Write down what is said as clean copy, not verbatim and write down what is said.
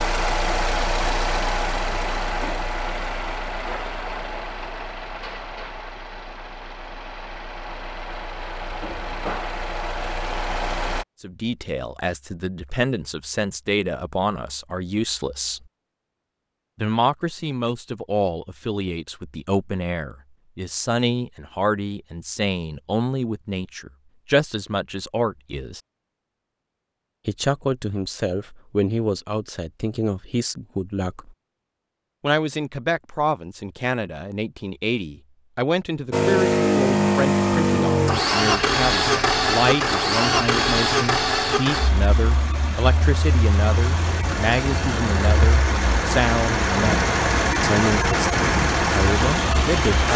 Of detail as to the dependence of sense data upon us are useless. Democracy, most of all, affiliates with the open air, is sunny and hearty and sane only with nature, just as much as art is. He chuckled to himself when he was outside thinking of his good luck. When I was in Quebec province in Canada in 1880, I went into the queerest old French printing office near the cabinet. Light is one kind of motion, heat another, electricity another, magnetism another, sound another. However, they did